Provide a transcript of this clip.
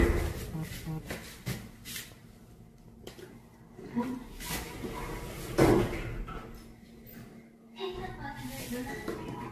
(no speech)